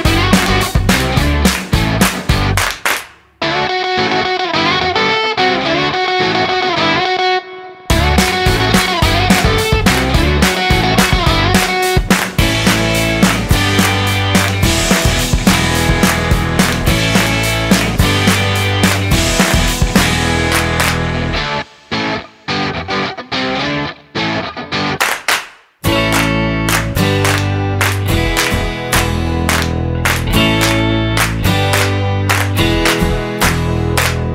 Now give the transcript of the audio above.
(no speech)